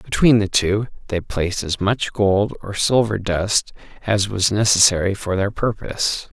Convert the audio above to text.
Between the two, they placed as much gold or silver dust as was necessary for their purpose.